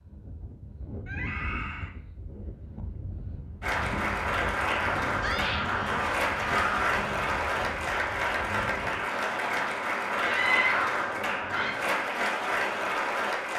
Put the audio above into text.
(no speech)